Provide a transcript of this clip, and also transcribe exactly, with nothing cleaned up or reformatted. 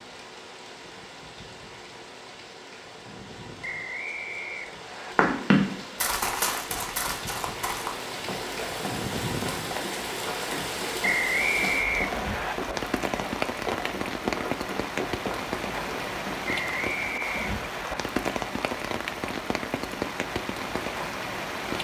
(no speech)